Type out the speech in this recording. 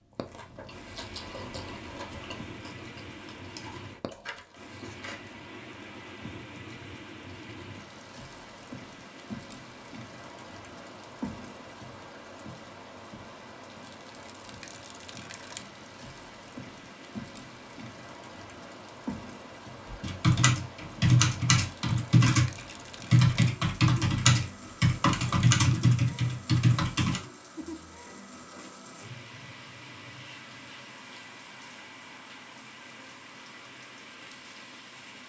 (no speech)